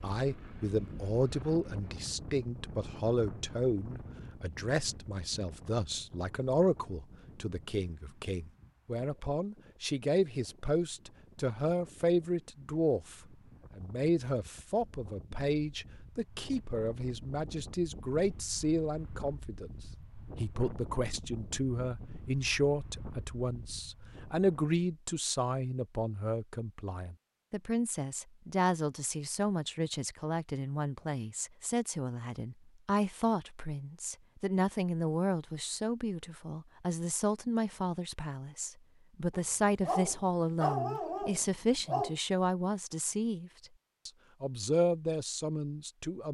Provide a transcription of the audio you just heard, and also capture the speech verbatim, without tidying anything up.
I, with an audible and distinct but hollow tone, addressed myself thus like an oracle to the King of Kings, whereupon she gave his post to her favourite dwarf, and made her fop of a page the keeper of his Majesty's great seal and confidence. He put the question to her, in short, at once, and agreed to sign upon her compliance. The princess, dazzled to see so much riches collected in one place, said to Aladdin, "I thought, Prince, that nothing in the world was so beautiful as the Sultan my father's palace, but the sight of this hall alone is sufficient to show I was deceived." Observe their summons to